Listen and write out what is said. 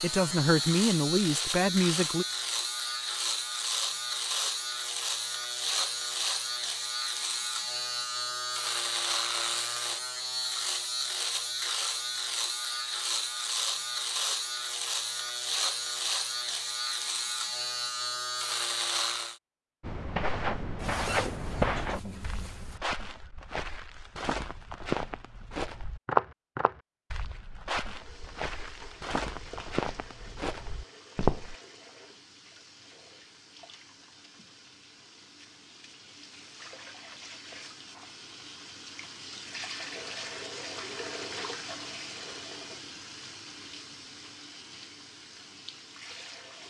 It doesn't hurt me in the least. Bad music